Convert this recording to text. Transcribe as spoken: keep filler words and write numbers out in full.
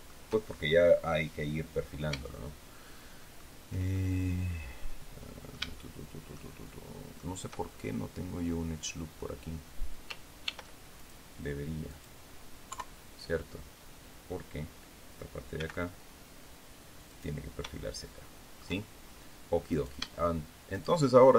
pues porque ya hay que ir perfilándolo, ¿no? Eh, no sé por qué no tengo yo un edge loop por aquí. Debería, ¿cierto? Porque esta parte de acá tiene que perfilarse acá, ¿sí? Okidoki. Entonces ahora